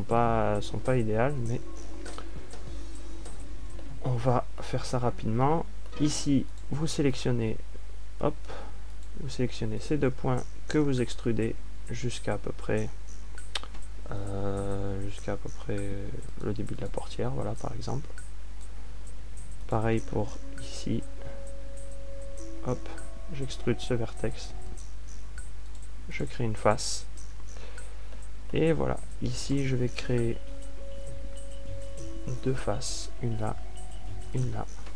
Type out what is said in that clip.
sont pas idéales, mais on va faire ça rapidement. Ici, vous sélectionnez, hop, vous sélectionnez ces 2 points que vous extrudez jusqu'à peu près le début de la portière, voilà, par exemple. Pareil pour ici, hop, j'extrude ce vertex, je crée une face, et voilà, ici je vais créer 2 faces, une là,